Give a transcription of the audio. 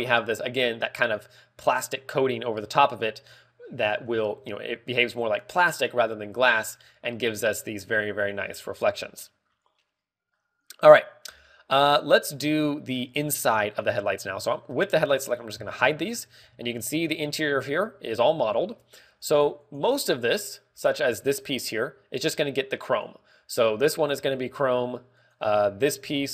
We have this, again, that kind of plastic coating over the top of it that will, it behaves more like plastic rather than glass and gives us these very, very nice reflections. All right, let's do the inside of the headlights now. So with the headlight select, I'm just going to hide these, and you can see the interior here is all modeled. So most of this, such as this piece here, is just going to get the chrome. So this one is going to be chrome. This piece